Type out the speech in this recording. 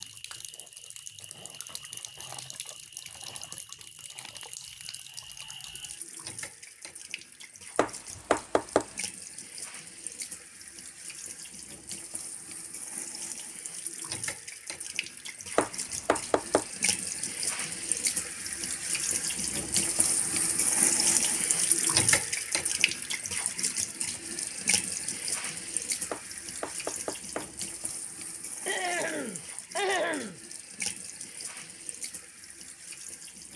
(no speech)